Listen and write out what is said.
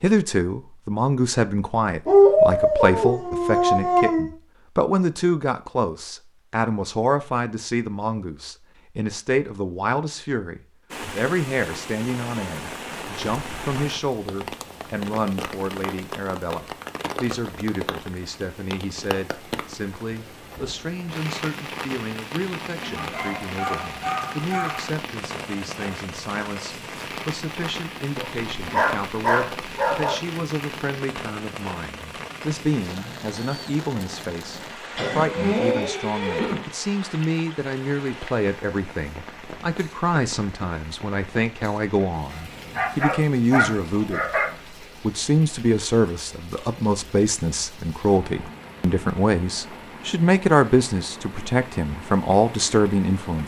Hitherto, the mongoose had been quiet, like a playful, affectionate kitten. But when the two got close, Adam was horrified to see the mongoose, in a state of the wildest fury, with every hair standing on end, jump from his shoulder and run toward Lady Arabella. "These are beautiful to me, Stephanie," he said, simply, a strange uncertain feeling of real affection creeping over him. The mere acceptance of these things in silence was sufficient indication to Cowperwood that she was of a friendly turn of mind. This being has enough evil in his face to frighten me even strongly. It seems to me that I nearly play at everything. I could cry sometimes when I think how I go on. He became a user of voodoo, which seems to be a service of the utmost baseness and cruelty in different ways. We should make it our business to protect him from all disturbing influence.